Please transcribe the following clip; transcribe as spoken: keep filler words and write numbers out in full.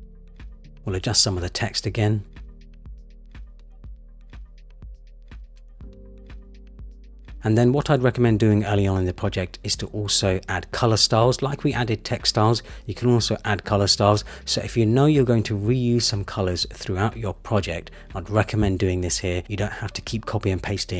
We'll adjust some of the text again. And then what I'd recommend doing early on in the project is to also add color styles. Like we added text styles, you can also add color styles. So if you know you're going to reuse some colors throughout your project, I'd recommend doing this here. You don't have to keep copy and pasting